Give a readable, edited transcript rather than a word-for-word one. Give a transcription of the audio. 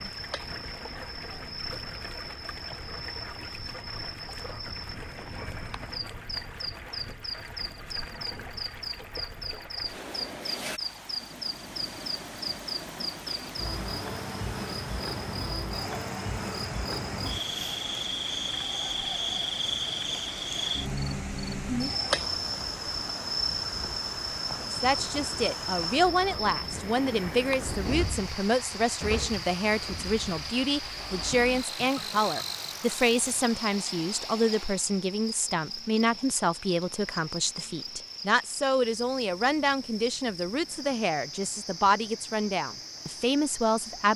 That's just it, a real one at last, one that invigorates the roots and promotes the restoration of the hair to its original beauty, luxuriance, and color. The phrase is sometimes used, although the person giving the stump may not himself be able to accomplish the feat. Not so, it is only a rundown condition of the roots of the hair, just as the body gets run down. The famous wells of